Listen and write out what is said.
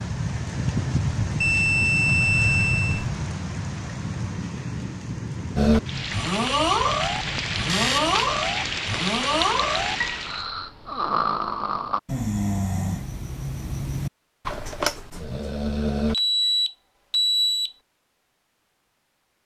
(no speech)